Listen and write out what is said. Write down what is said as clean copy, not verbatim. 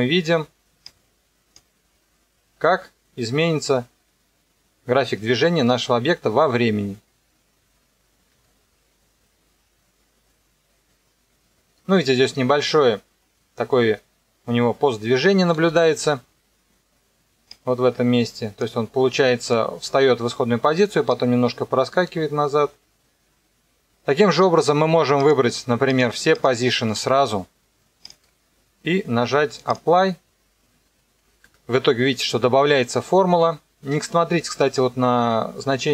Мы видим, как изменится график движения нашего объекта во времени. Ну, видите, здесь небольшое такое у него постдвижение наблюдается. Вот в этом месте. То есть он, получается, встает в исходную позицию, потом немножко проскакивает назад. Таким же образом мы можем выбрать, например, все позишены сразу и нажать Apply. В итоге видите, что добавляется формула. Не смотрите, кстати, вот на значение